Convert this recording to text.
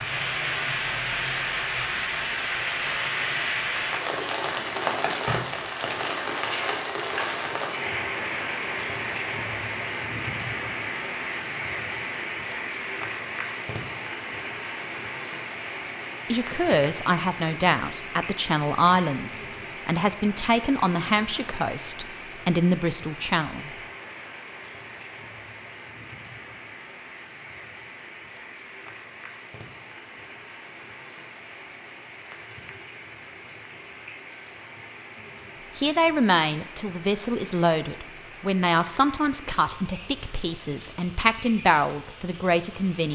It occurs, I have no doubt, at the Channel Islands, and has been taken on the Hampshire coast and in the Bristol Channel. Here they remain till the vessel is loaded, when they are sometimes cut into thick pieces and packed in barrels for the greater convenience